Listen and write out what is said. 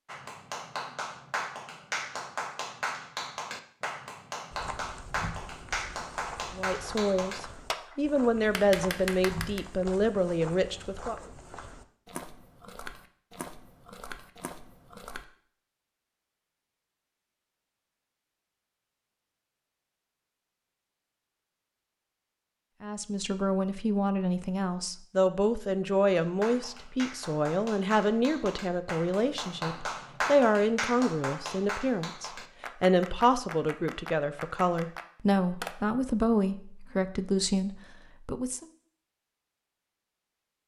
White soils, even when their beds have been made deep and liberally enriched with water. Asked Mr. Berwin if he wanted anything else. Though both enjoy a moist peat soil and have a near botanical relationship, they are incongruous in appearance and impossible to group together for color. No, not with the Bowie, corrected Lucian, but with some